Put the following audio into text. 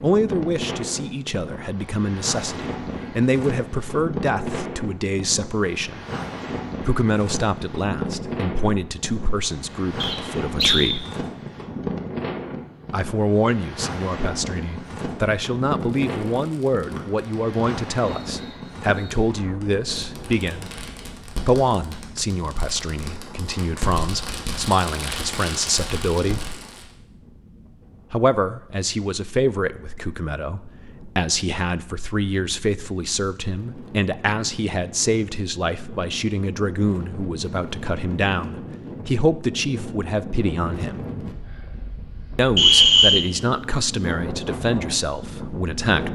Only their wish to see each other had become a necessity, and they would have preferred death to a day's separation. Cucumetto stopped at last and pointed to 2 persons grouped at the foot of a tree. "I forewarn you, Signor Pastrini, that I shall not believe one word of what you are going to tell us. Having told you this, begin." "Go on, Signor Pastrini," continued Franz, smiling at his friend's susceptibility. However, as he was a favorite with Cucumetto, as he had for 3 years faithfully served him, and as he had saved his life by shooting a dragoon who was about to cut him down, he hoped the chief would have pity on him. He knows that it is not customary to defend yourself when attacked